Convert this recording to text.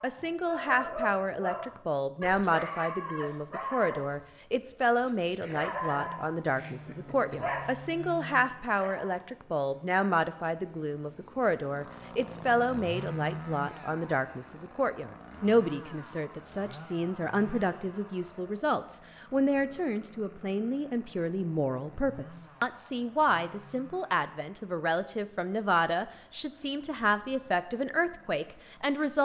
A single half power electric bulb now modified the gloom of the corridor, its fellow made a light blot on the darkness of the courtyard. A single half power electric bulb now modified the gloom of the corridor, its fellow made a light blot on the darkness of the courtyard. Nobody can assert that such scenes are unproductive of useful results, when they are turned to a plainly and purely moral purpose. I do not see why the simple advent of a relative from Nevada should seem to have the effect of an earthquake and result